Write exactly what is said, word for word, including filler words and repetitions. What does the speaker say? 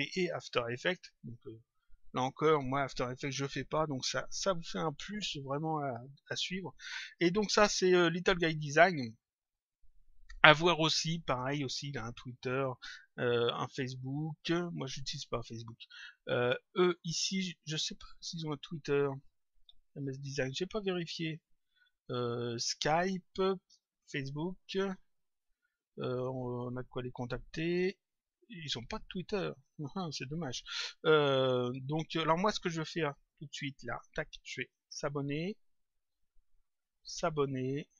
et After Effects. Donc, euh, là encore, moi After Effects je fais pas, donc ça, ça vous fait un plus vraiment à, à suivre. Et donc ça c'est euh, Little Guy Design. À voir aussi, pareil aussi, il a un Twitter, euh, un Facebook. Moi j'utilise pas Facebook. Euh, eux ici, je sais pas s'ils ont un Twitter. M S Design, j'ai pas vérifié. Euh, Skype, Facebook. Euh, on a de quoi les contacter. Ils ont pas de Twitter, c'est dommage. Euh, donc, alors moi, ce que je vais faire tout de suite là, tac, je vais s'abonner, s'abonner,